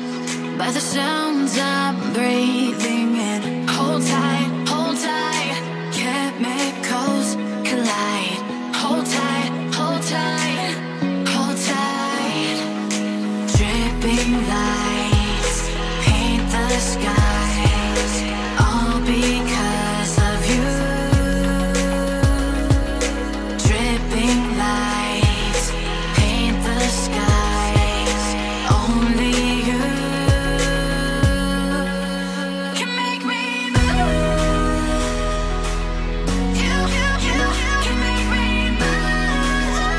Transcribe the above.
by the sounds I'm breathing in. Hold tight, chemicals collide. Hold tight, hold tight, hold tight. Dripping lights paint the skies, all because of you. Dripping lights paint the skies, only you can make me move. You can make me move.